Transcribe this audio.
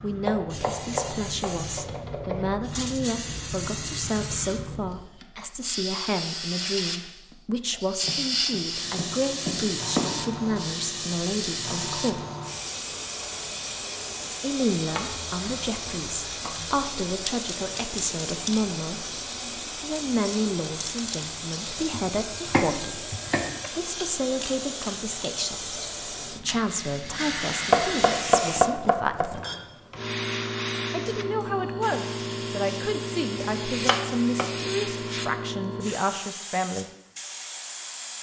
We know what his displeasure was. The Mother Henriette forgot herself so far as to see a hen in a dream, which was indeed a great breach of good manners in a lady of the court. In England, under Jeffreys, after the tragical episode of Monmouth, were many lords and gentlemen beheaded and quartered. This facilitated confiscation. The Chancellor typed the things were simplified. I didn't know how it was, but I could see I possessed some mysterious attraction for the Usher's family.